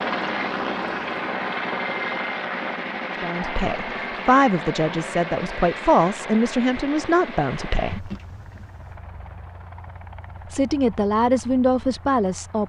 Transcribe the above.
bound to pay. 5 of the judges said that was quite false, and Mr. Hampton was not bound to pay. Sitting at the lattice window of his palace, or